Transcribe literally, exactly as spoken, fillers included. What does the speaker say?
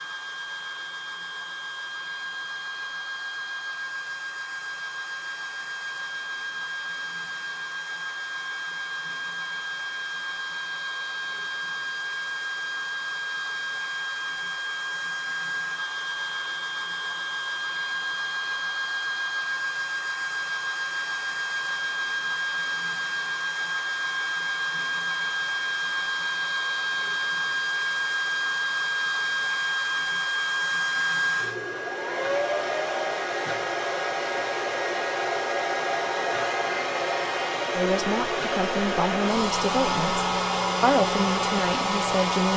There was not a complaint by Harmonious Developments. Borrow from you tonight, he said, Jimmy.